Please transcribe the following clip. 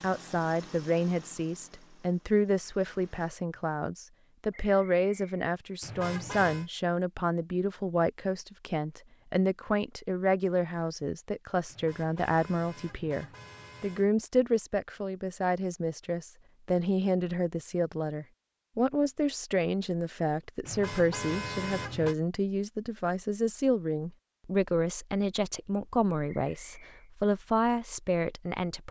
Outside, the rain had ceased, and through the swiftly passing clouds, the pale rays of an after-storm sun shone upon the beautiful white coast of Kent and the quaint, irregular houses that clustered round the Admiralty Pier. The groom stood respectfully beside his mistress, then he handed her the sealed letter. What was there strange in the fact that Sir Percy should have chosen to use the device as a seal ring? Rigorous, energetic Montgomery race, full of fire, spirit, and enterprise.